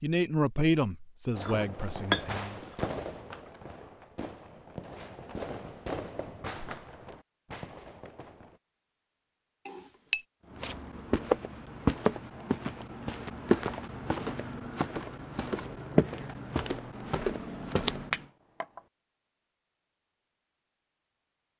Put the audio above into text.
"You needn't repeat 'em," says Wag, pressing his hand.